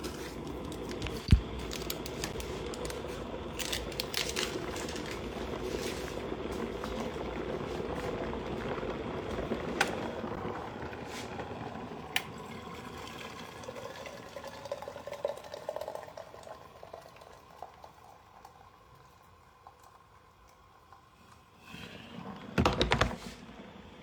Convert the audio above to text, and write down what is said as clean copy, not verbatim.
(no speech)